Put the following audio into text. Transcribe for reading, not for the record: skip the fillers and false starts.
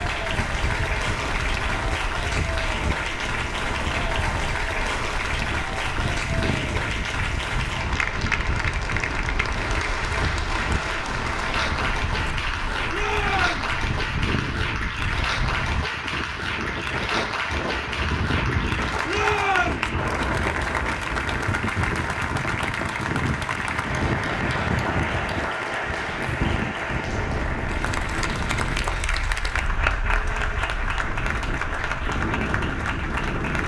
(no speech)